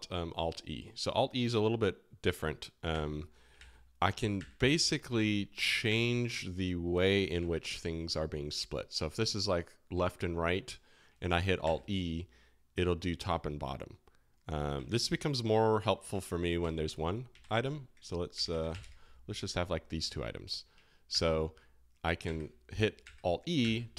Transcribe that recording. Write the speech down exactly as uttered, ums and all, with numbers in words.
um, Alt-E. So Alt-E is a little bit different. Um, I can basically change the way in which things are being split. So if this is like left and right, and I hit Alt-E, it'll do top and bottom. Um, this becomes more helpful for me when there's one item. So let's uh, let's just have like these two items. So I can hit Alt-E